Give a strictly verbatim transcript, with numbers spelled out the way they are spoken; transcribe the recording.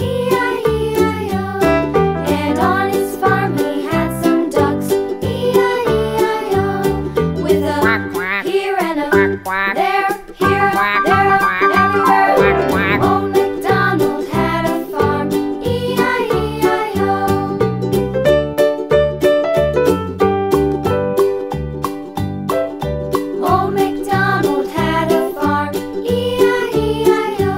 (no speech)